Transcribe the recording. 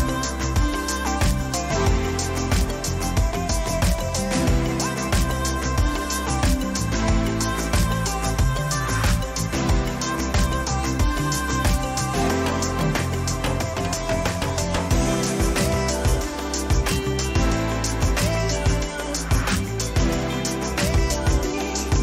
(no speech)